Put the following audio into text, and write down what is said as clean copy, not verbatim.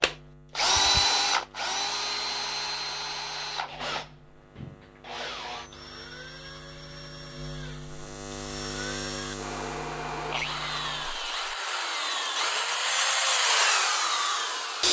(no speech)